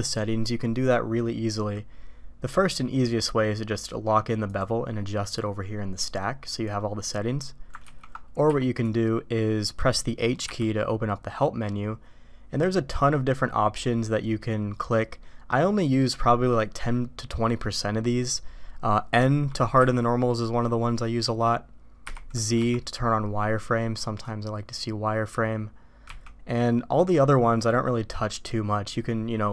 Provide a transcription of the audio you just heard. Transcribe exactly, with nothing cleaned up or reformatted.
the settings, you can do that really easily. The first and easiest way is to just lock in the bevel and adjust it over here in the stack so you have all the settings. Or what you can do is press the H key to open up the help menu, and there's a ton of different options that you can click. I only use probably like ten to twenty percent of these. Uh, N to harden the normals is one of the ones I use a lot. Z to turn on wireframe, sometimes I like to see wireframe. And all the other ones I don't really touch too much. You can, you know,